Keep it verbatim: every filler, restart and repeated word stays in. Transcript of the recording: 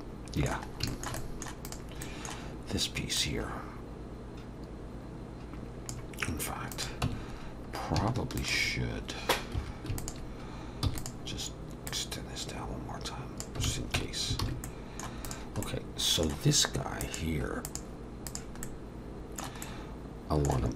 Yeah. This piece here. In fact, probably should just extend this down one more time, just in case. Okay, so this guy here, I want to